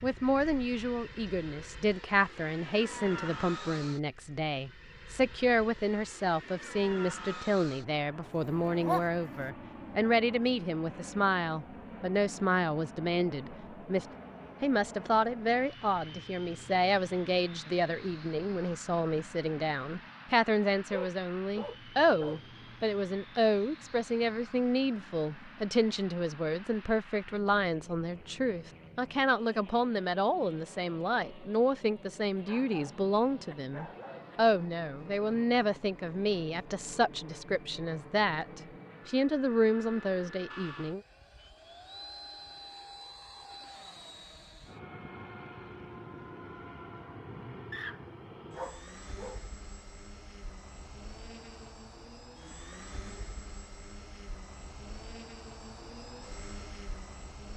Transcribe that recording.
With more than usual eagerness did Catherine hasten to the pump room the next day, secure within herself of seeing Mr. Tilney there before the morning were over, and ready to meet him with a smile. But no smile was demanded. He must have thought it very odd to hear me say I was engaged the other evening when he saw me sitting down. Catherine's answer was only, "Oh," but it was an "oh" expressing everything needful, attention to his words and perfect reliance on their truth. I cannot look upon them at all in the same light, nor think the same duties belong to them. Oh no, they will never think of me after such a description as that. She entered the rooms on Thursday evening.